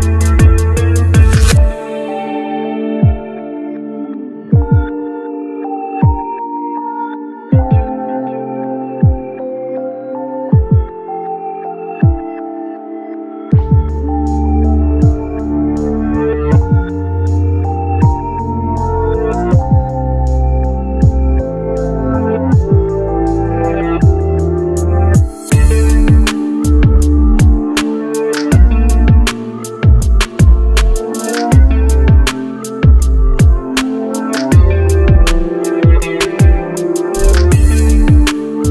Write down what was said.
(no speech)